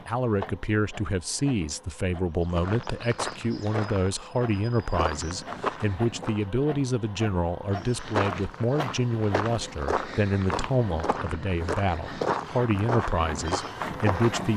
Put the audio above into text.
Alaric appears to have seized the favorable moment to execute one of those hardy enterprises in which the abilities of a general are displayed with more genuine luster than in the tumult of a day of battle. Hardy enterprises in which the